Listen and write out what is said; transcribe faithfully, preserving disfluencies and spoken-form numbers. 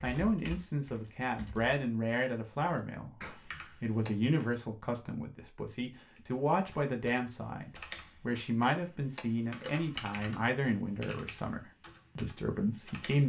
I know an instance of a cat bred and reared at a flour mill. It was a universal custom with this pussy to watch by the dam side, where she might have been seen at any time, either in winter or summer. Disturbance. He came